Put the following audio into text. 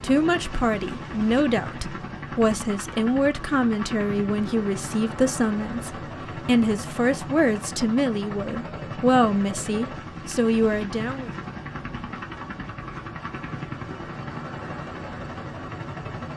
Too much party, no doubt, was his inward commentary when he received the summons, and his first words to Millie were, "Well, Missy, so you are down with